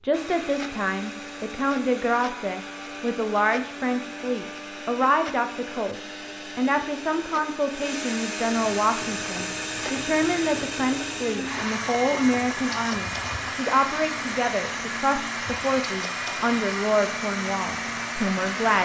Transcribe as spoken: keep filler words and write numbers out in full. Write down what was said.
Just at this time the Count de Grasse, with a large French fleet, arrived off the coast, and after some consultation with General Washington, determined that the French fleet and the whole American army should operate together to crush the forces under Lord Cornwallis, whom were glad